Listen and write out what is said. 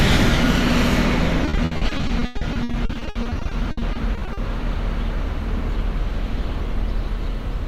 (no speech)